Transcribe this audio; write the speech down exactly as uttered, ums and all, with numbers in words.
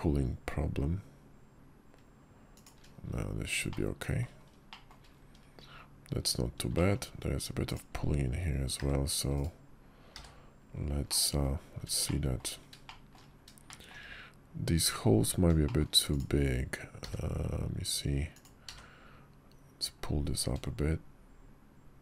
pulling problem. Now this should be okay. That's not too bad. There's a bit of pulling in here as well, so let's uh, let's see that. These holes might be a bit too big. Uh, let me see. Let's pull this up a bit.